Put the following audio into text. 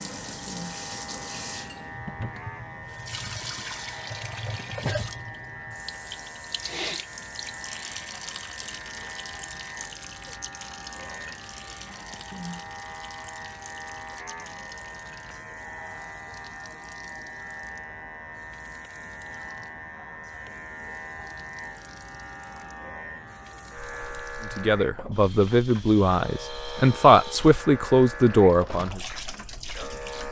Together above the vivid blue eyes, and thought swiftly closed the door upon his